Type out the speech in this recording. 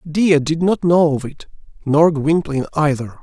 Dia did not know of it, nor Gwynplaine either.